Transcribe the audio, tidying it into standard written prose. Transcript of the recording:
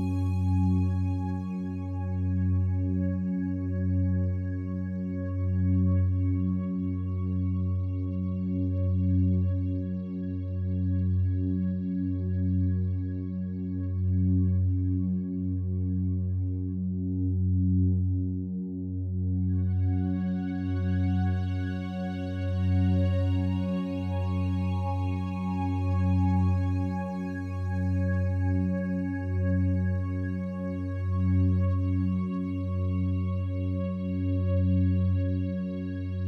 (no speech)